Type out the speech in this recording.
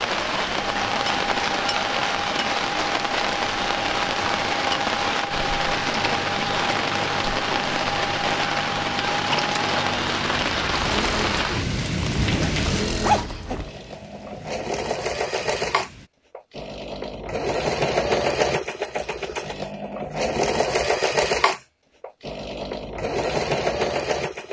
(no speech)